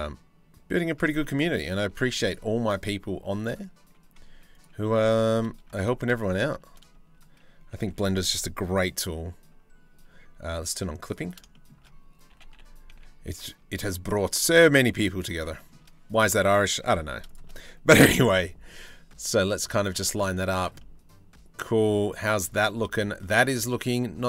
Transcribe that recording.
building a pretty good community, and I appreciate all my people on there who are helping everyone out. I think Blender's just a great tool. Let's turn on clipping. It has brought so many people together. Why is that Irish? I don't know. But anyway, so let's kind of just line that up. Cool. How's that looking? That is looking not